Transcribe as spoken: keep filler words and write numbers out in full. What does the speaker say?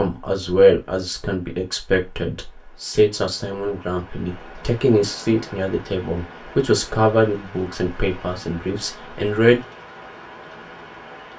as well as can be expected, said Sir Simon grumpily, taking his seat near the table, which was covered with books and papers and briefs, and read